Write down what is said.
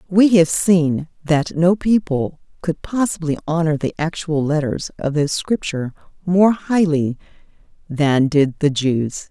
We have seen that no people could possibly honor the actual letters of the Scripture more highly than did the Jews.